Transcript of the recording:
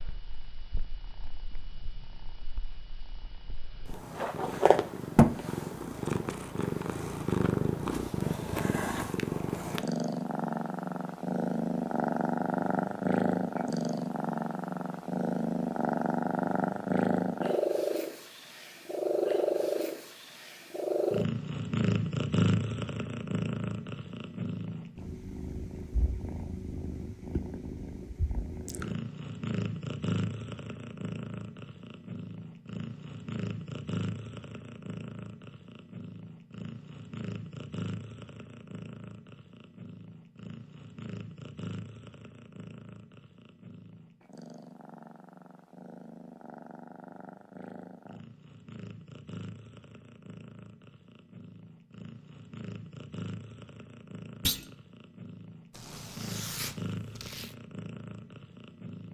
(no speech)